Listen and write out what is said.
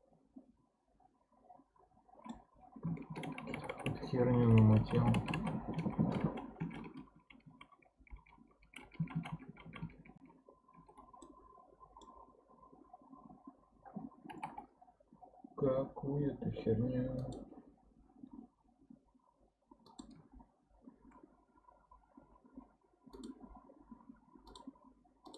Херню намутил. Какую-то херню.